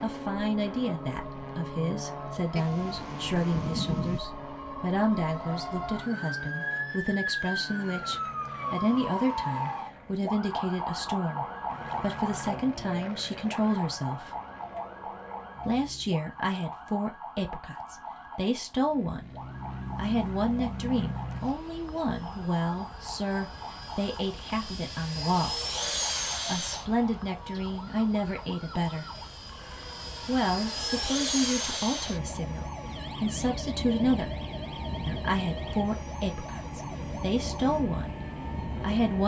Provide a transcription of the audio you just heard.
"A fine idea, that of his," said Danglars, shrugging his shoulders. Madame Danglars looked at her husband with an expression which, at any other time, would have indicated a storm, but for the second time she controlled herself. "Last year I had 4 apricots. They stole one. I had 1 nectarine, only 1. Well, sir, they ate half of it on the wall. A splendid nectarine, I never ate a better." "Well, suppose we were to alter the signal, and substitute another. I had 4 apricots. They stole one. I had 1